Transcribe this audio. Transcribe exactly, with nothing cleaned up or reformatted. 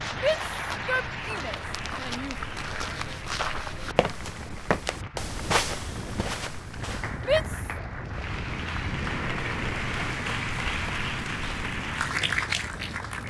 Mister Penis. Can you... Miss...